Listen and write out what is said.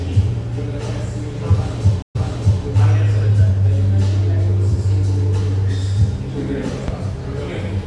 (no speech)